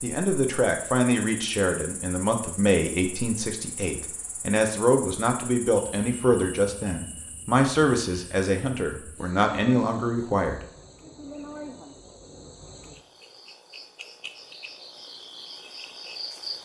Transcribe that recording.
The end of the track finally reached Sheridan in the month of May 1868, and as the road was not to be built any further just then, my services as a hunter were not any longer required.